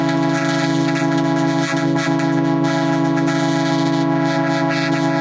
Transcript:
(no speech)